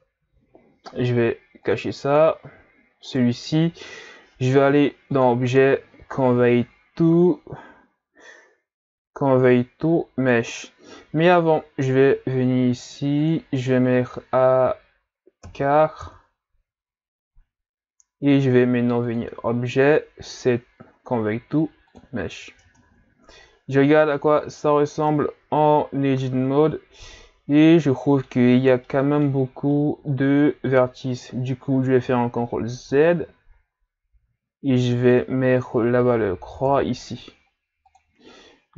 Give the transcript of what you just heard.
Je vais cacher ça. Celui-ci, je vais aller dans objet, convey to mesh. Mais avant, je vais venir ici, je vais mettre à car et je vais maintenant venir objet, set convey to mesh. Je regarde à quoi ça ressemble en edit mode et je trouve qu'il y a quand même beaucoup de vertices. Du coup, je vais faire un CTRL Z et je vais mettre la valeur croix ici.